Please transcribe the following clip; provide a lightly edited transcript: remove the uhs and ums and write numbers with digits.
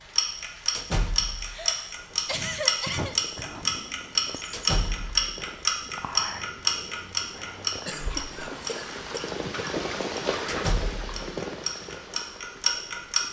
Are you ready?